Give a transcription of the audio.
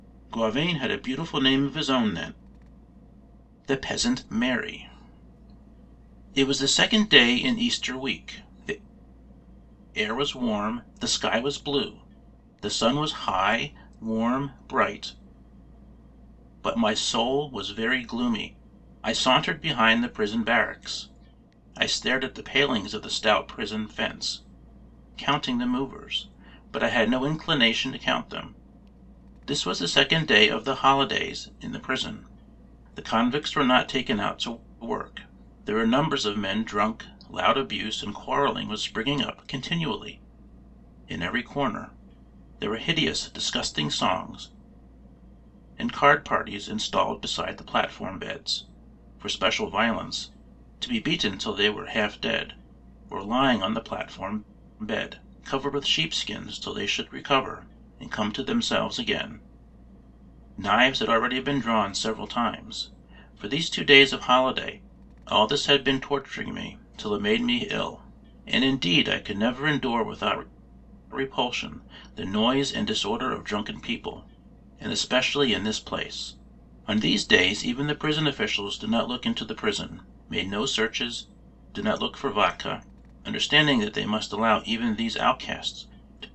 Gauvain had a beautiful name of his own then: The Peasant Mary. It was the second day in Easter week. The air was warm, the sky was blue, the sun was high, warm, bright, but my soul was very gloomy. I sauntered behind the prison barracks. I stared at the palings of the stout prison fence, counting the movers, but I had no inclination to count them. This was the second day of the holidays in the prison. The convicts were not taken out to work. There were numbers of men drunk, loud abuse and quarreling was springing up continually in every corner. There were hideous, disgusting songs, and card parties installed beside the platform beds, for special violence, to be beaten till they were half dead, or lying on the platform bed, covered with sheepskins till they should recover and come to themselves again. Knives had already been drawn several times. For these 2 days of holiday, all this had been torturing me till it made me ill, and indeed I could never endure without repulsion the noise and disorder of drunken people, and especially in this place. On these days even the prison officials did not look into the prison, made no searches, did not look for vodka, understanding that they must allow even these outcasts